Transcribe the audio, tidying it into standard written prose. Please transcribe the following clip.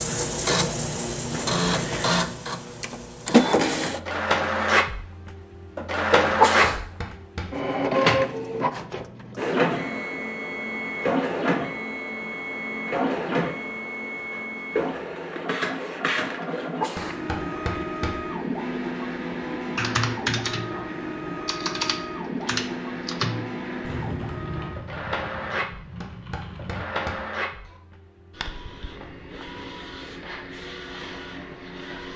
(no speech)